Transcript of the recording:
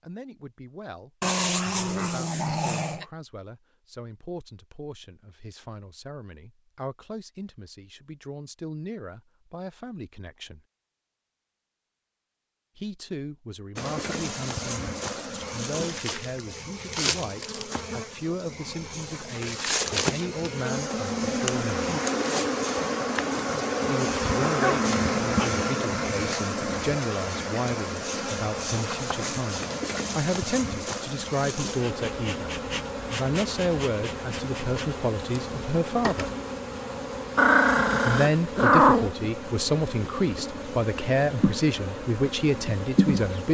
And then it would be well about Crasweller, so important a portion of his final ceremony, our close intimacy should be drawn still nearer by a family connection. He too was a remarkably handsome man, and though his hair was beautifully white, had fewer of the symptoms of age than any old man I have before known. He would run away from an individual case and generalise wildly about some future time. I have attempted to describe his daughter Eva, and I must say a word as to the personal qualities of her father. And then the difficulty was somewhat increased by the care and precision with which he attended to his own business.